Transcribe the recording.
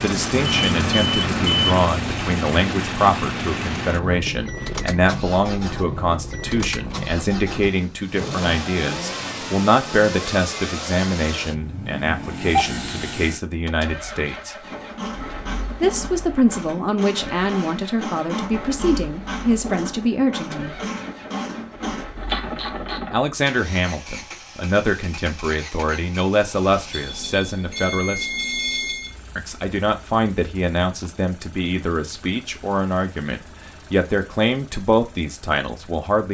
The distinction attempted to be drawn between the language proper to a confederation and that belonging to a constitution, as indicating two different ideas, will not bear the test of examination and application to the case of the United States. This was the principle on which Anne wanted her father to be proceeding, his friends to be urging him. Alexander Hamilton, another contemporary authority no less illustrious, says in The Federalist, "I do not find that he announces them to be either a speech or an argument, yet their claim to both these titles will hardly